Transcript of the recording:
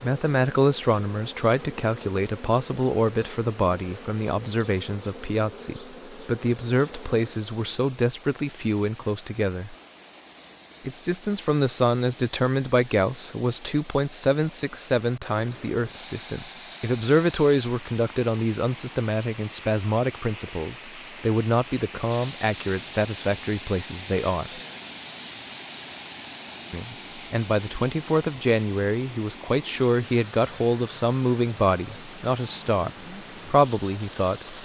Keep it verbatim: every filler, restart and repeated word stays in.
Mathematical astronomers tried to calculate a possible orbit for the body from the observations of Piazzi, but the observed places were so desperately few and close together. Its distance from the sun, as determined by Gauss, was two point seven six seven times the earth's distance. If observatories were conducted on these unsystematic and spasmodic principles, they would not be the calm, accurate, satisfactory places they are. And by the twenty-fourth of January he was quite sure he had got hold of some moving body, not a star. Probably, he thought,